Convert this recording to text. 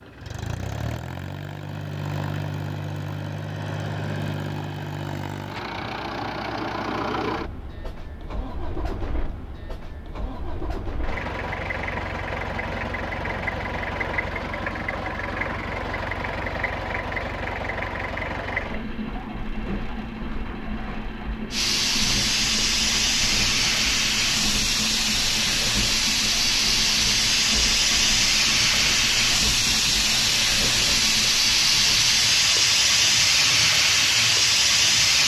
(no speech)